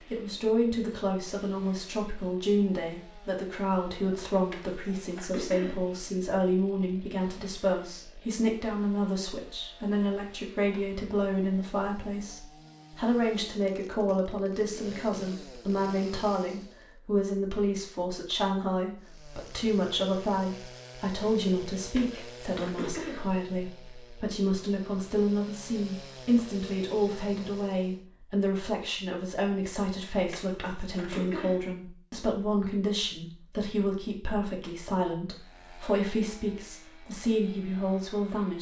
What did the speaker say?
It was drawing to the close of an almost tropical June day that the crowd who had thronged the precincts of St. Paul's since early morning began to disperse. He snicked down another switch, and an electric radiator glowed in the fireplace. Had arranged to make a call upon a distant cousin, a man named Tarling, who was in the police force at Shanghai, but too much of a fag. "I told you not to speak," said La Masque, quietly, "but you must look on still another scene." Instantly it all faded away, and the reflection of his own excited face looked up at him from the cauldron. "There's but one condition, that he will keep perfectly silent, for if he speaks, the scene he beholds will vanish.